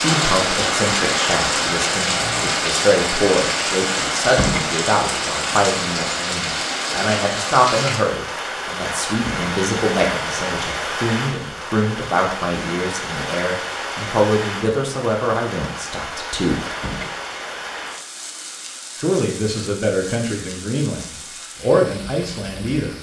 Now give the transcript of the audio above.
常 eccentric shaft to this thing. It's very poor. It suddenly gave out while quietly melting, and I had to stop in a hurry. And that sweet invisible mechanism which had crooned and crooned about my ears in the air and followed me whithersoever I went stopped too. Surely this is a better country than Greenland, or than Iceland either.